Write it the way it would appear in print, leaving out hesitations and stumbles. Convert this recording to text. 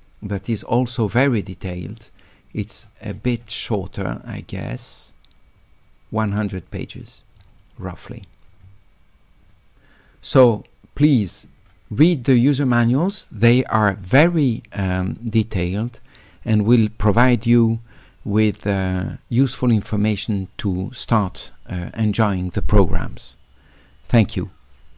but is also very detailed. It's a bit shorter, I guess, 100 pages, roughly. So please read the user manuals. They are very detailed and will provide you with useful information to start enjoying the programs. Thank you.